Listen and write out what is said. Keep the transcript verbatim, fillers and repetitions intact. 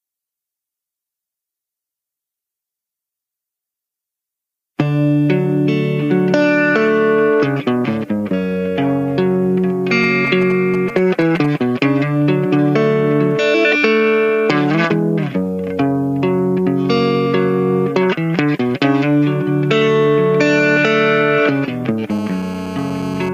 (no speech)